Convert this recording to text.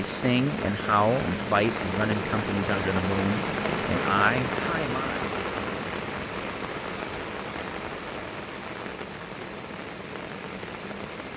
sing and howl and fight and run in companies under the moon, and hi my.